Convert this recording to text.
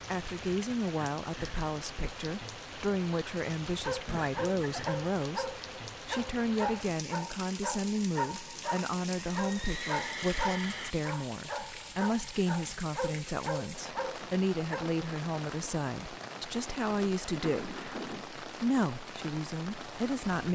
After gazing a while at the palace picture, during which her ambitious pride rose and rose, she turned yet again in condescending mood, and honored the home picture with one stare more. I must gain his confidence at once. Anita had laid her helmet aside. "Just how I used to do." "No," she resumed, "it is not me.